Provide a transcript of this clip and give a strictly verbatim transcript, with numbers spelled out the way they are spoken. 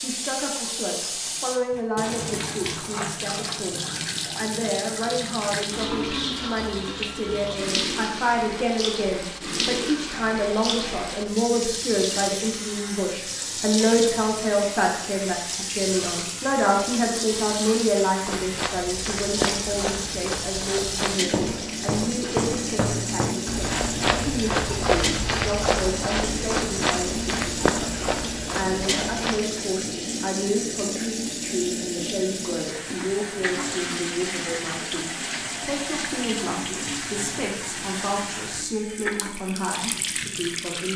Instructor Cookwood, following a line of recruits to the Stafford School, and there, running hard and dropping huge money to steady their aim, I fired again and again, but each time a longer shot and more obscured by the intervening bush, and no telltale thud came back to cheer me on. No doubt he had thought out many a life and death struggle to win and hold his place as Lord Commander, and used every trick to attack his place. He used to do, lost hope, and mistaken his and with the utmost caution, I moved from tree to tree in the shade grove to walk towards the visible my feet. Facial field mountains, the specks and vultures circling on high to be from